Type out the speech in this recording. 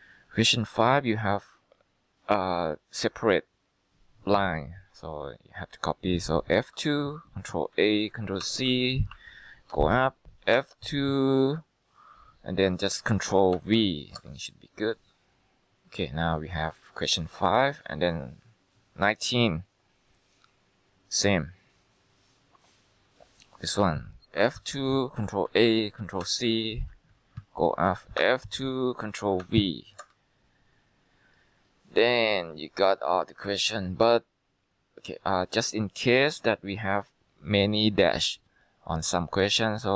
Question 5, you have a separate line, so you have to copy. So F2, Control A, Control C, go up, F2, and then just Control V. I think it should be good. Okay, now we have question 5, and then 19. Same. This one, F2, Control A, Control C, go up, F2, Control V. Then you got all the question, but okay, just in case that we have many dash on some questions, so